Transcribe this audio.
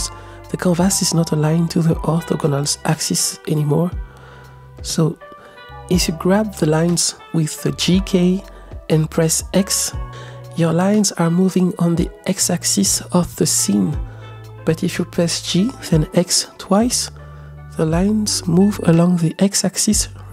the canvas is not aligned to the orthogonal axis anymore. So if you grab the lines with the GK and press X, your lines are moving on the X-axis of the scene. But if you press G, then X twice, the lines move along the X-axis